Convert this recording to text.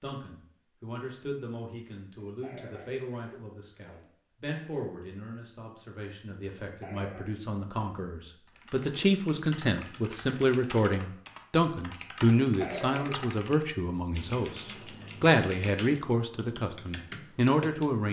Duncan, who understood the Mohican to allude to the fatal rifle of the scout, bent forward in earnest observation of the effect it might produce on the conquerors. But the chief was content with simply recording. Duncan, who knew that silence was a virtue among his hosts, gladly had recourse to the custom in order to arrange